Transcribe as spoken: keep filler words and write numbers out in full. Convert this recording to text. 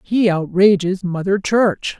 He outrages Mother Church.